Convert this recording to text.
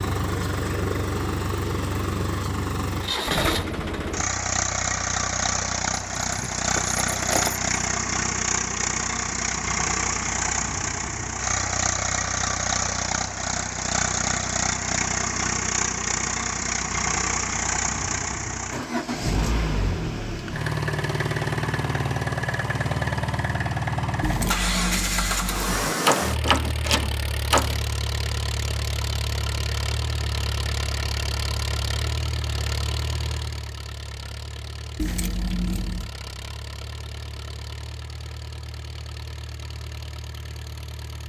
(no speech)